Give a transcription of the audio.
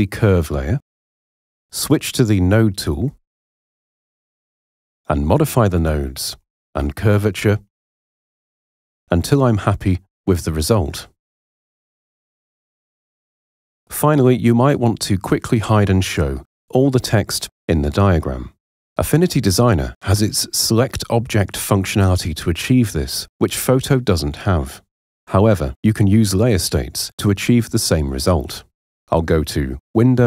the curve layer, switch to the Node tool, and modify the nodes and curvature until I'm happy with the result. Finally, you might want to quickly hide and show all the text in the diagram. Affinity Designer has its Select Object functionality to achieve this, which Photo doesn't have. However, you can use layer states to achieve the same result. I'll go to Window,